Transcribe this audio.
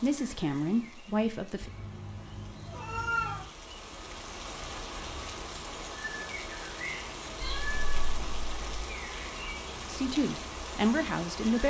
Mrs. Cameron, wife of the C2, and were housed in the